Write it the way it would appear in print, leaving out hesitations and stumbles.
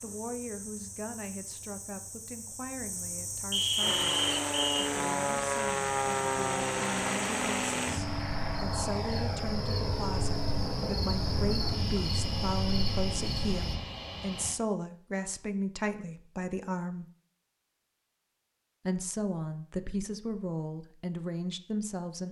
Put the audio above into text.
The warrior whose gun I had struck up looked inquiringly at Tar's and so we returned to the plaza, with my great beast following close at heel, and Sola grasping me tightly by the arm. And so on, the pieces were rolled and arranged themselves in